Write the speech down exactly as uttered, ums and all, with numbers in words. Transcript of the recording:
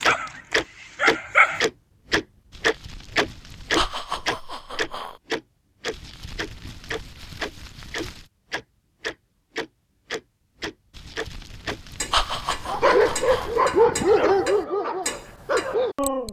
(no speech)